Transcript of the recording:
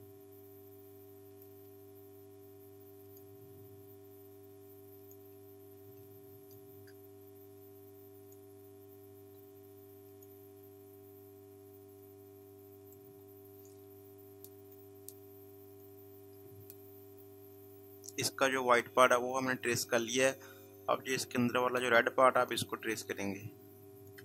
इसका जो white part है वो हमने ट्रेस कर लिया है। अब जो इसके अंदर वाला जो रेड पार्ट है आप इसको ट्रेस करेंगे।